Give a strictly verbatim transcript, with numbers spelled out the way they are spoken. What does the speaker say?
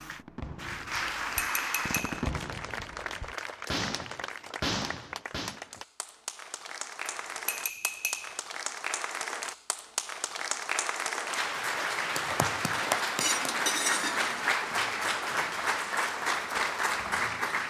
(no speech)